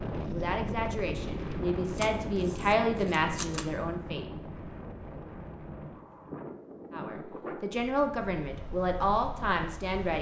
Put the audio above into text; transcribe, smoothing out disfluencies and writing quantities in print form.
Without exaggeration, may be said to be entirely the masters of their own fate. The general government will at all times stand ready